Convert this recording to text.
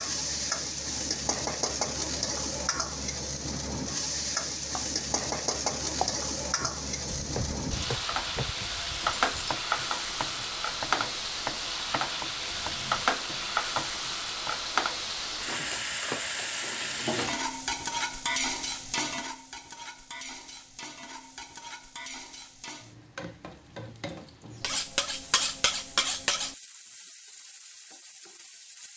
(no speech)